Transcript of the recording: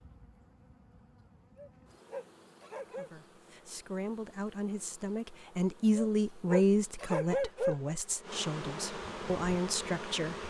Scrambled out on his stomach and easily raised Colette from West's shoulders. Iron structure